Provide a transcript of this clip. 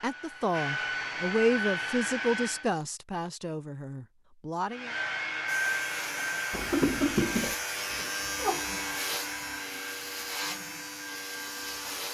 At the thought, a wave of physical disgust passed over her, blotting out.